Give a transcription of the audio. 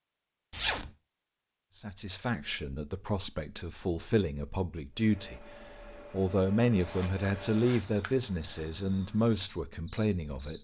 satisfaction at the prospect of fulfilling a public duty, although many of them had had to leave their businesses and most were complaining of it.